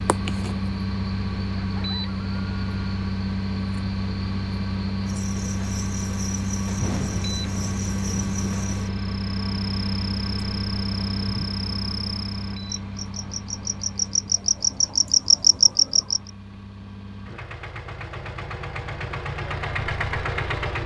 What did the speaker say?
(no speech)